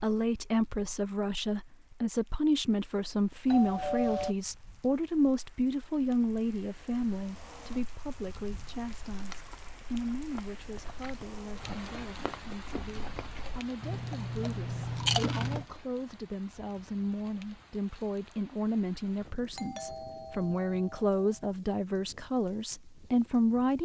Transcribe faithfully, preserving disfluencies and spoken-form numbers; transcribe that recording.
a late empress of Russia, as a punishment for some female frailties, ordered a most beautiful young lady of family to be publicly chastised, in a manner which was hardly less embellished and severe. On the death of Brutus, they all clothed themselves in mourning, employed in ornamenting their persons, from wearing clothes of diverse colors, and from riding